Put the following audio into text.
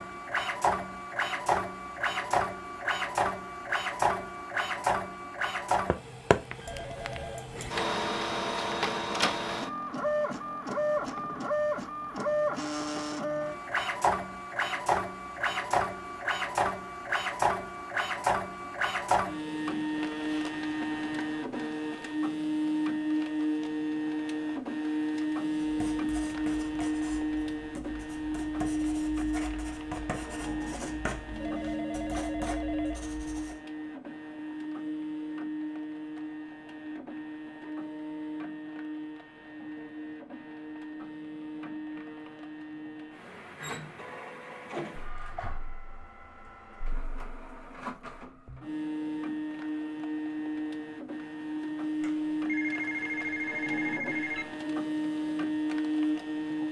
(no speech)